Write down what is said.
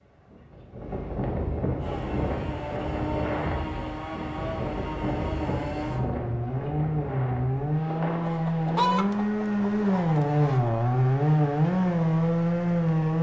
(no speech)